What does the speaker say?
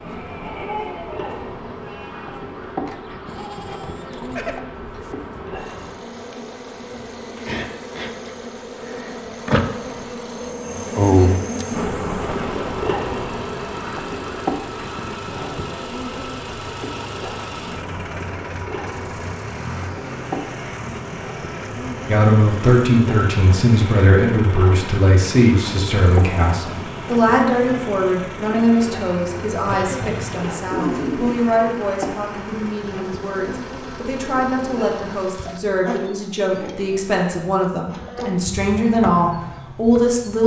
Oh, the autumn of 1313 sends brother Edward Bruce to lay siege to Stirling Castle. The lad darted forward, running on his toes, his eyes fixed on the saddle. The Pony Rider boys caught the hidden meaning of his words, but they tried not to let their hosts observe that it was a joke at the expense of one of them. And stranger than all, oldest little